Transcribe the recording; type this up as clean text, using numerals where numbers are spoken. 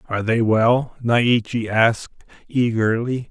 "Are they well?" Naichi asked eagerly.